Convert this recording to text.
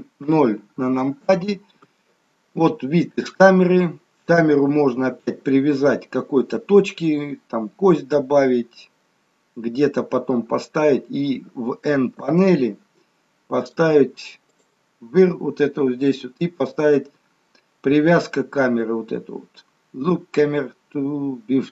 0 на нампаде. Вот вид из камеры. Камеру можно опять привязать к какой-то точке, там кость добавить, где-то потом поставить и в N-панели поставить вот это вот здесь вот и поставить привязка камеры вот эту вот. Look camera to